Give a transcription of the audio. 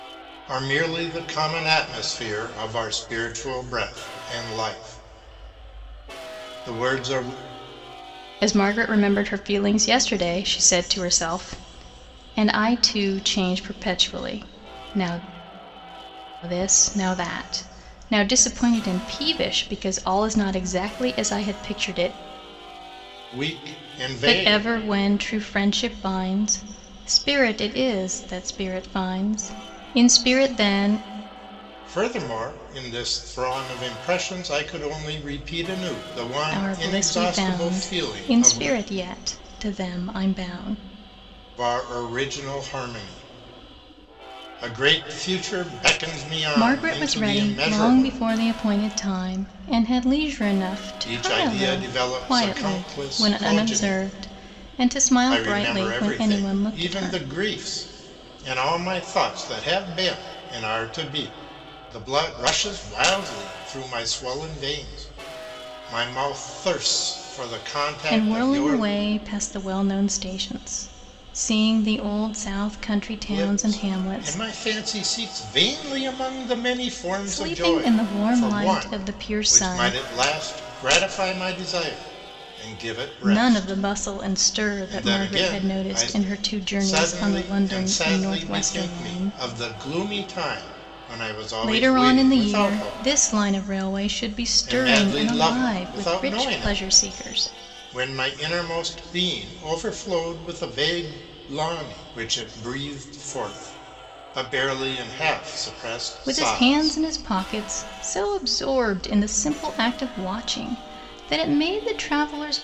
are merely the common atmosphere of our spiritual breath and life. The words are... As Margaret remembered her feelings yesterday, she said to herself, "And I too change perpetually. Now this, now that. Now disappointed and peevish because all is not exactly as I had pictured it. Weak and vain. But ever when true friendship binds, spirit it is that spirit finds. In spirit then..." Furthermore, in this throng of impressions, I could only repeat anew the one inexhaustible feeling in spirit yet, to them I'm bound. Of our original harmony. A great future beckons me on. Margaret was ready long before the appointed time, and had leisure enough to quietly when unobserved, and to smile brightly when anyone looked at her. Even the griefs and all my thoughts that have been and are to be. The blood rushes wildly through my swollen veins. My mouth thirsts for the contact and whirling away past the well-known stations, seeing the old south country towns and hamlets, and my fancy seeks vainly among the many forms of joy, sleeping in the warm light of the pure sun, which might at last gratify my desire and give it rest. None of the bustle and stir that Margaret had noticed in her 2 journeys on the London and Northwestern line. Of the gloomy time when I was always later on in the year, this line of railway should be stirring and alive with rich pleasure seekers. When my innermost being overflowed with a vague longing which it breathed forth, but barely in half suppressed with sobs. His hands in his pockets, so absorbed in the simple act of watching, that it made the traveler's